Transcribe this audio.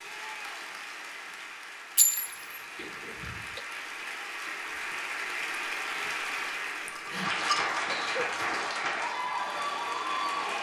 (no speech)